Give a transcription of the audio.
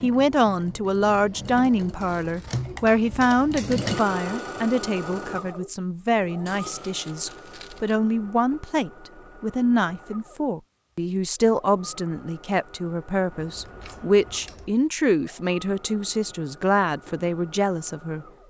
He went on to a large dining parlour, where he found a good fire and a table covered with some very nice dishes, but only one plate with a knife and fork. Who still obstinately kept to her purpose, which in truth made her two sisters glad, for they were jealous of her.